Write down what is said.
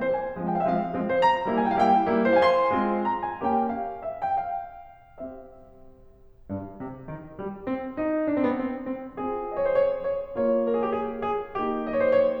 (no speech)